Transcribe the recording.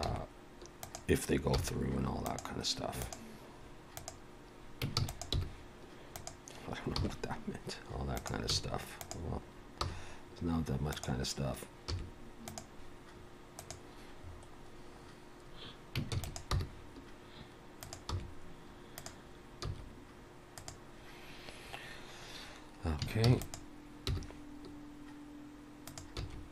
if they go through and all that kind of stuff. I don't know what that meant, all that kind of stuff. Well, there's not that much kind of stuff. Okay.